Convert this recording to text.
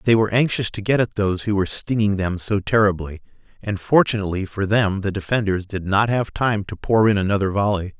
They were anxious to get at those who were stinging them so terribly, and fortunately for them the defenders did not have time to pour in another volley.